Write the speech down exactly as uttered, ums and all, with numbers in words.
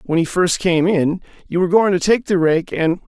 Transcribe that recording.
when he first came in, you were going to take the rake and